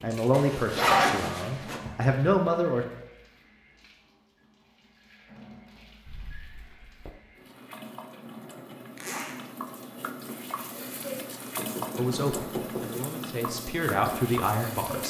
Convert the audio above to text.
I am a lonely person, I have no mother or... It was open. The woman's face peered out through the iron bars.